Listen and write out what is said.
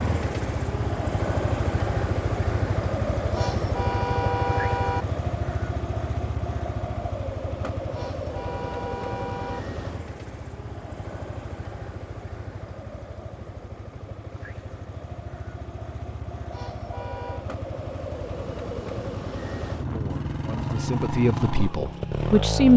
Sympathy of the people, which seemed